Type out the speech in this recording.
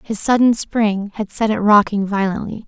His sudden spring had set it rocking violently.